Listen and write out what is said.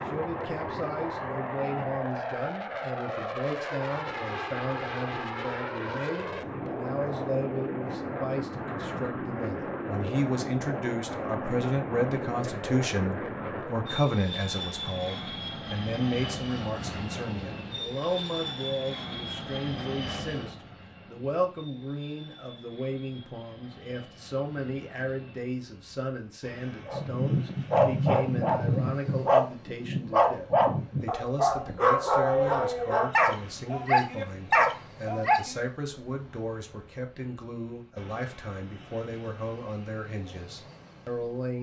Should it capsize, no brain harm is done, and if it breaks down or is found to have been badly made, knowledge level will suffice to construct another. When he was introduced, our president read the Constitution, or Covenant as it was called, and then made some remarks concerning it. Below mud walls were strangely sinister. The welcome green of the waving palms, after so many arid days of sun and sand and stones, became an ironical invitation to death. They tell us that the great stairway was carved from a single grapevine, and that the cypress wood doors were kept in glue a lifetime before they were hung on their hinges.